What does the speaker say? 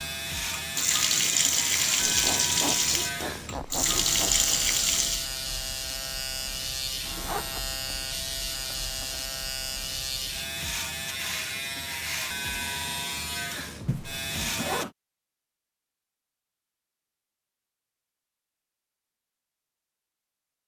(no speech)